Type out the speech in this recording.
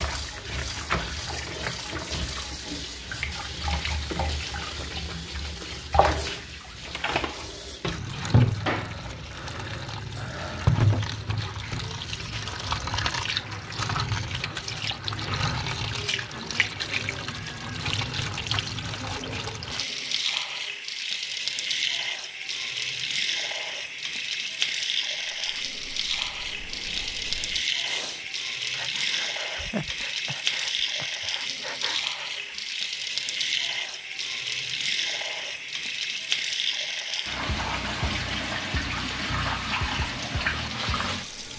(no speech)